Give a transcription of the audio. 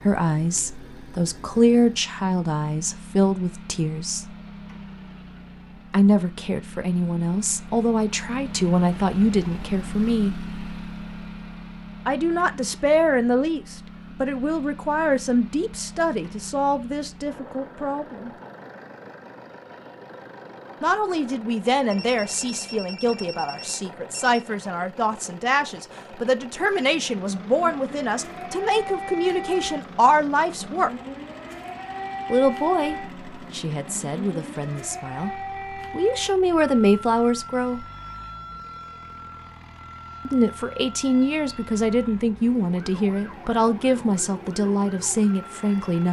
Her eyes, those clear child eyes, filled with tears. I never cared for anyone else, although I tried to when I thought you didn't care for me. I do not despair in the least, but it will require some deep study to solve this difficult problem. Not only did we then and there cease feeling guilty about our secret ciphers and our dots and dashes, but the determination was born within us to make of communication our life's work. "Little boy," she had said with a friendly smile, "will you show me where the Mayflowers grow?" I did it for 18 years because I didn't think you wanted to hear it, but I'll give myself the delight of saying it frankly now.